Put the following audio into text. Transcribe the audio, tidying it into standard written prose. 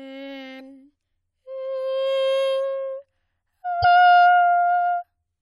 (no speech)